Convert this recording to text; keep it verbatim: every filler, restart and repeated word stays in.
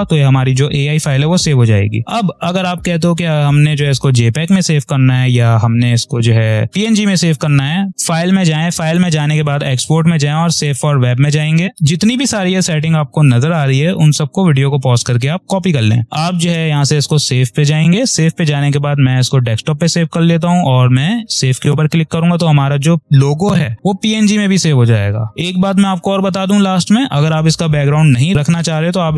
तो ये हमारी जो ए आई फाइल है वो सेव हो जाएगी। अब अगर आप कहते हो कि हमने जो है इसको जेपैग में सेव करना है या हमने इसको जो है पीएनजी में सेव करना है, फाइल में जाएं, फाइल में जाने के बाद एक्सपोर्ट में जाएं और सेव फॉर वेब में जाएंगे। जितनी भी सारी ये सेटिंग आपको नजर आ रही है उन सबको वीडियो को पॉज करके आप कॉपी कर लें। आप जो है यहाँ से इसको सेव पे जाएंगे, सेव पे जाने के बाद मैं इसको डेस्कटॉप पे सेव कर लेता हूँ और मैं सेव के ऊपर क्लिक करूंगा तो हमारा जो लोगो है वो पीएनजी में भी सेव हो जाएगा। एक बात मैं आपको और बता दूं लास्ट में, अगर आप इसका बैकग्राउंड नहीं रखना चाह रहे तो आप